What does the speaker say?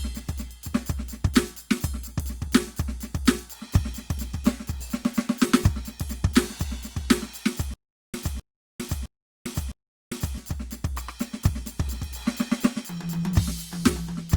(no speech)